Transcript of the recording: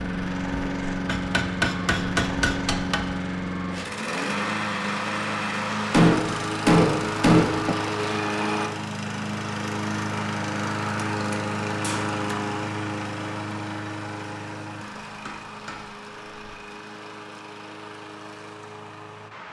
(no speech)